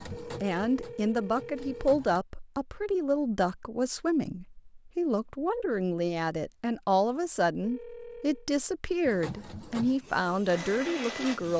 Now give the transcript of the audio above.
and in the bucket he pulled up a pretty little duck was swimming. He looked wonderingly at it, and all of a sudden it disappeared, and he found a dirty looking girl